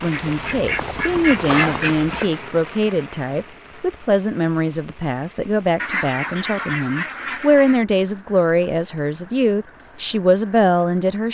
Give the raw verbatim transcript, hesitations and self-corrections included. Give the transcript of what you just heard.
Linton's taste, being a dame of the antique, brocaded type, with pleasant memories of the past that go back to Bath and Cheltenham, where in their days of glory, as hers of youth, she was a belle and did her